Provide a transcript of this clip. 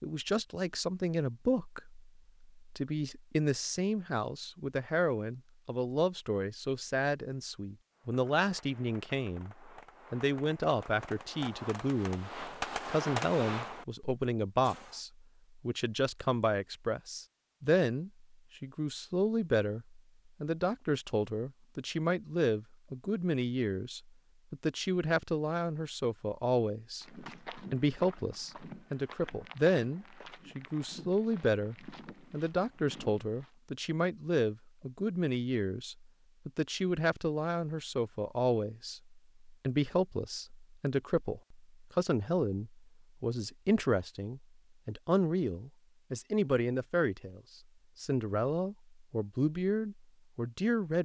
It was just like something in a book. To be in the same house with the heroine of a love story so sad and sweet. When the last evening came, and they went up after tea to the Blue Room, Cousin Helen was opening a box, which had just come by express. Then she grew slowly better, and the doctors told her that she might live a good many years, but that she would have to lie on her sofa always, and be helpless and a cripple. Then she grew slowly better, and the doctors told her that she might live a good many years, but that she would have to lie on her sofa always, and be helpless and a cripple. Cousin Helen was as interesting and unreal as anybody in the fairy tales. Cinderella, or Bluebeard, or dear Red